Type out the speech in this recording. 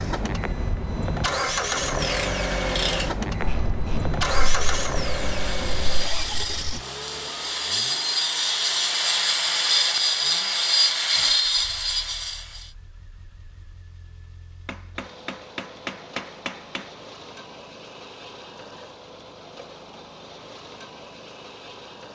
(no speech)